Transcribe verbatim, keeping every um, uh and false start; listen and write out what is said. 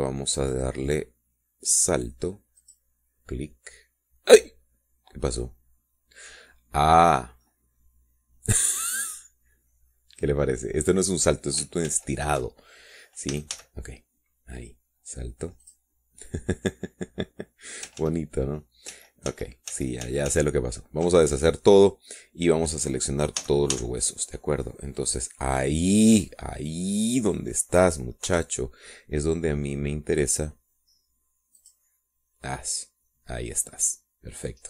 Vamos a darle salto. Clic. ¡Ay! ¿Qué pasó? ¡Ah! ¿Qué le parece? Esto no es un salto, es un estirado. ¿Sí? Ok. Ahí. Salto. Bonito, ¿no? Ok. Sí, ya, ya sé lo que pasó. Vamos a deshacer todo y vamos a seleccionar todos los huesos. ¿De acuerdo? Entonces, ahí, ahí donde estás, muchacho, es donde a mí me interesa. Ah, ahí estás. Perfecto.